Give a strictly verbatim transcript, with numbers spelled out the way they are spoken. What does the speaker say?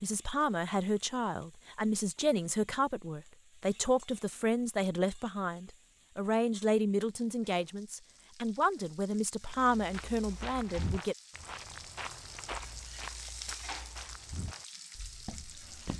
Missus Palmer had her child, and Missus Jennings her carpet work. They talked of the friends they had left behind, arranged Lady Middleton's engagements, and wondered whether Mister Palmer and Colonel Brandon would get...